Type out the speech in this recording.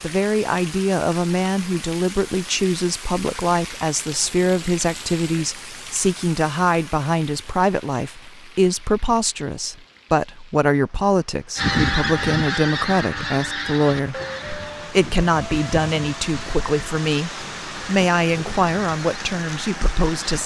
The very idea of a man who deliberately chooses public life as the sphere of his activities, seeking to hide behind his private life, is preposterous. But what are your politics, Republican or Democratic? Asked the lawyer. It cannot be done any too quickly for me. May I inquire on what terms you propose to